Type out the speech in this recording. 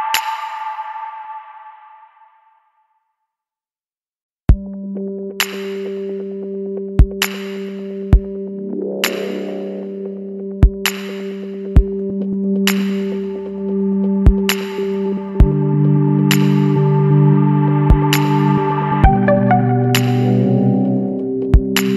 (no speech)